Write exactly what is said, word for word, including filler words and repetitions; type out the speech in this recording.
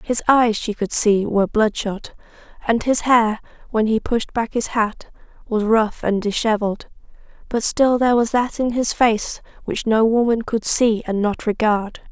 His eyes, she could see, were bloodshot, and his hair, when he pushed back his hat, was rough and dishevelled. But still there was that in his face which no woman could see and not regard.